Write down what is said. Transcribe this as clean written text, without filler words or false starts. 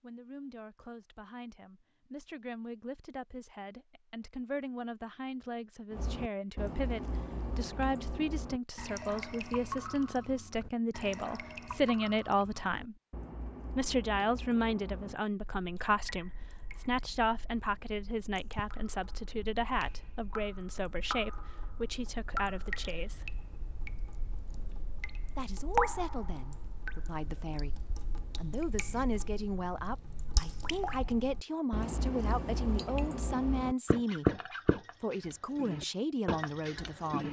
When the room door closed behind him, Mr. Grimwig lifted up his head, and converting one of the hind legs of his chair into a pivot, described 3 distinct circles with the assistance of his stick and the table, sitting in it all the time. Mr. Giles, reminded of his unbecoming costume, snatched off and pocketed his nightcap and substituted a hat, of grave and sober shape, which he took out of the chaise. "That is all settled then," replied the fairy, "and though the sun is getting well up, I think I can get to your master without letting the old Sun Man see me, for it is cool and shady along the road to the farm."